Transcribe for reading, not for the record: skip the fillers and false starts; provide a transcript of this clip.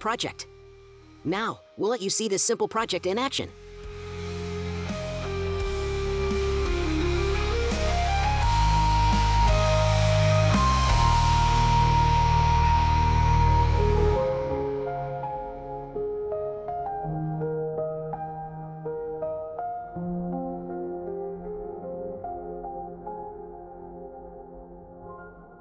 project. Now, we'll let you see this simple project in action.